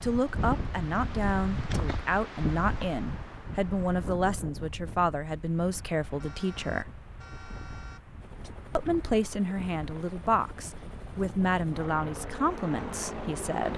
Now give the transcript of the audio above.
To look up and not down, to look out and not in, had been one of the lessons which her father had been most careful to teach her. The footman placed in her hand a little box, with Madame de Launey's compliments, he said.